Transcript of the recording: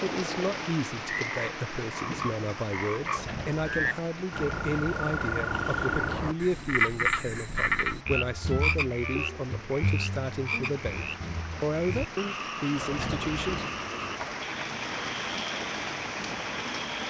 It is not easy to convey a person's manner by words, and I can hardly give any idea of the peculiar feeling that came upon me when I saw the ladies on the point of starting for the bank. Moreover, in these institutions